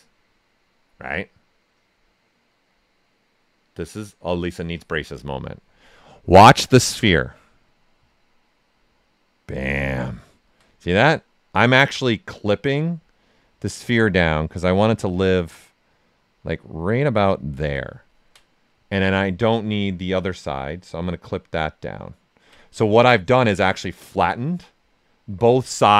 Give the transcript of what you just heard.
right? This is a Lisa needs braces moment. Watch the sphere. Bam. See that? I'm actually clipping the sphere down because I want it to live like right about there. And then I don't need the other side, so I'm going to clip that down. So what I've done is actually flattened both sides